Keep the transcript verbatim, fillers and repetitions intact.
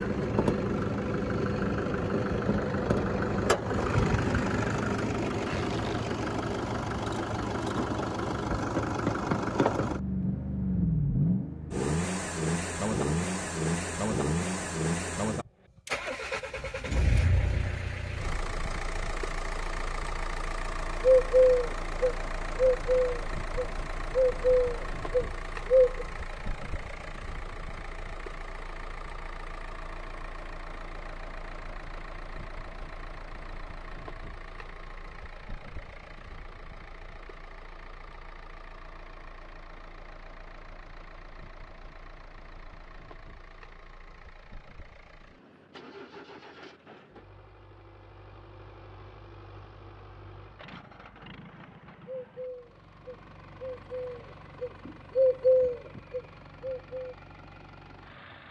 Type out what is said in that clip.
(no speech)